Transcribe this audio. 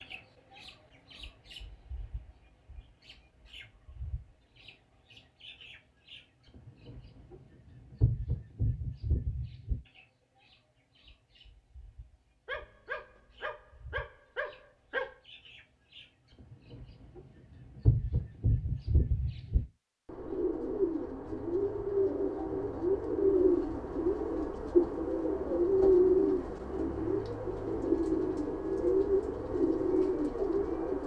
(no speech)